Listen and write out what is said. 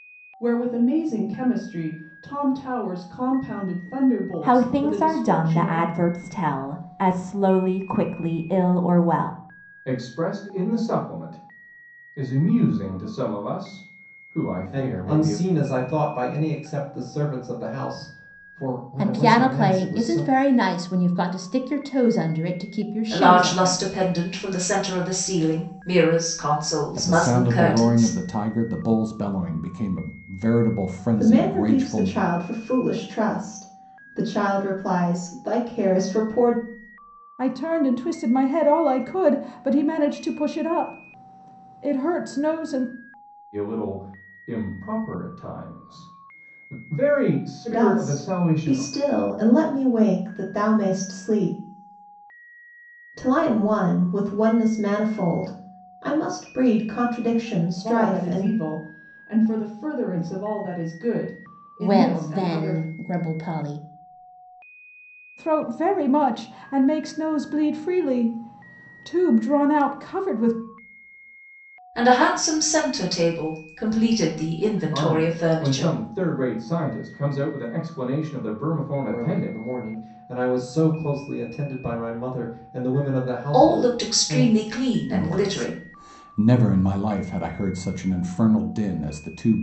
where with amazing chemistry, Tom Towers compounded thunderbolts. How things are done, the adverbs tell, as slowly, quickly, ill or well. Expressed in the supplement is amusing to some of us, who I fear and unseen as I thought by any except the servants of the house. And piano playing isn't very nice when you've got to stick your toes under it to keep your shoes. A large lustre pendant from the center of the ceiling, mirrors, consoles, muslin curtains. The sound of the roaring of the tiger, the bulls bellowing, became a veritable frenzy of rageful. The man rebukes the child for foolish trust. The child replies, "Thy care is for poor." I turned and twisted my head all I could, but he managed to push it up. It hurts nose and... A little improper at times. Very spirit of the salvation. Be still, and let me wake, that thou mayst sleep. Till I am one, with oneness manifold, I must breed contradiction, strife, and evil, and for the furtherance of all that is good. Well, then, grumbled Polly. Throat very much, and makes nose bleed freely. Tube drawn out, covered with... And a handsome center table completed the inventory of furniture. When some third-rate scientist comes out with an explanation of the vermiform appendix in the morning, and I was so closely attended by my mother and the women of the house. All looked extremely clean and glittering. Never in my life had I heard such an infernal din as the tube